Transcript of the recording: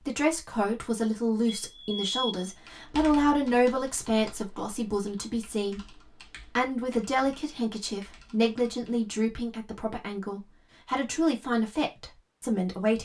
The dress coat was a little loose in the shoulders, but allowed a noble expanse of glossy bosom to be seen, and with a delicate handkerchief negligently drooping at the proper angle, had a truly fine effect. Awaiting